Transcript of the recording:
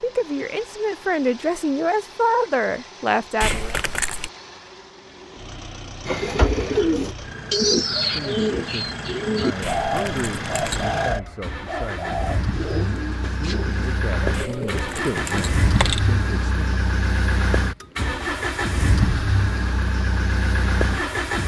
Think of your intimate friend addressing you as father, laughed Admiral.